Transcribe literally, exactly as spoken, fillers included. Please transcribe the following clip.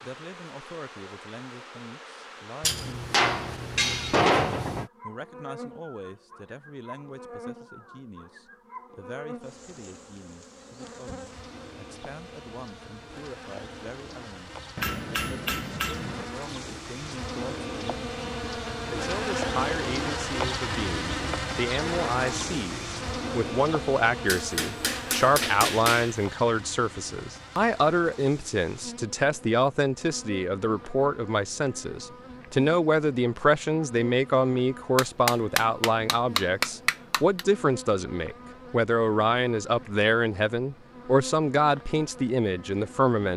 that live in authority with language and needs, live who recognizing always that every language possesses a genius, a very fastidious genius, to become, expand at once and purify its very elements, and until this higher agency is revealed, the animal eye sees, with wonderful accuracy, sharp outlines and colored surfaces. I utter impotence to test the authenticity of the report of my senses, to know whether the impressions they make on me correspond with outlying objects. What difference does it make, whether Orion is up there in heaven, or some god paints the image in the firmament